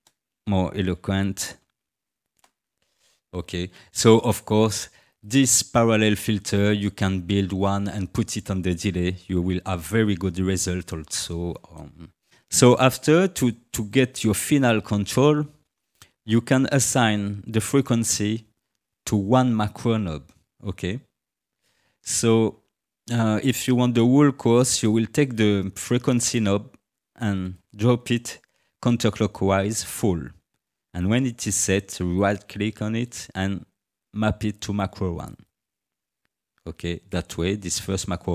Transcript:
more eloquent. Okay, so of course, this parallel filter, you can build one and put it on the delay. You will have very good result also. So after, to get your final control, you can assign the frequency to one macro knob, okay? So if you want the whole course, you will take the frequency knob and drop it counterclockwise full. And when it is set, right-click on it and map it to macro 1. Okay, that way, this first macro